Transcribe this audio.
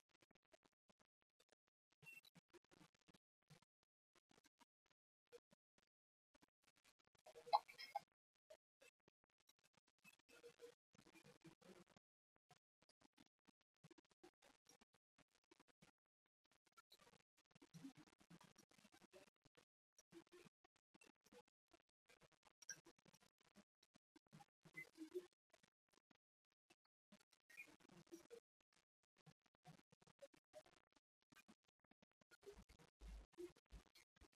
(no speech)